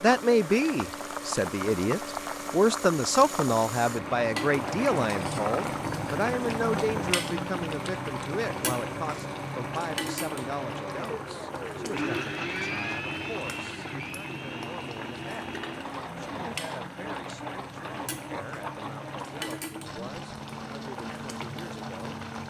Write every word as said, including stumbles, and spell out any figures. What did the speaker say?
"That may be," said the idiot. "Worse than the sulfonal habit by a great deal, I am told, but I am in no danger of becoming a victim to it while it costs from five to seven dollars a dose." She was nothing like a child, of course. Not even normal in the head. She had had a very strange long hair at the mouth of Willow Creek was, one hundred twenty years ago,